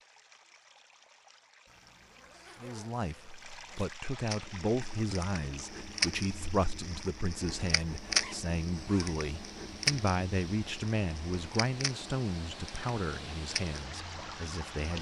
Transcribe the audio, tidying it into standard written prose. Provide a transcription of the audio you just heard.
His life, but took out both his eyes, which he thrust into the prince's hand, saying brutally. And by they reached a man who was grinding stones to powder in his hands, as if they had